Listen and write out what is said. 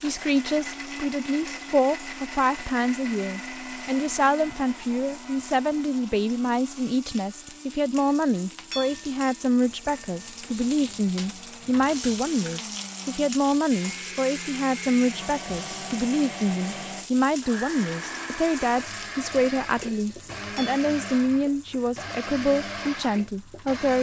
These creatures breed at least 4 or 5 times a year, and you seldom find fewer than 7 little baby mice in each nest. If he had more money, or if he had some rich backers who believed in him, he might do wonders. If he had more money, or if he had some rich backers who believed in him, he might do wonders. A fairy died who swayed her utterly, and under his dominion she was equable and gentle, although